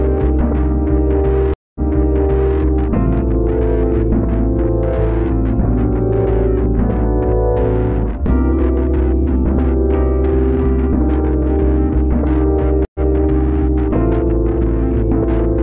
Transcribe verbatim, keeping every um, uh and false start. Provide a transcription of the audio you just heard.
(no speech)